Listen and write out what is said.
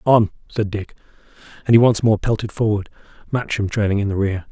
"On," said Dick, and he once more pelted forward, Matcham trailing in the rear.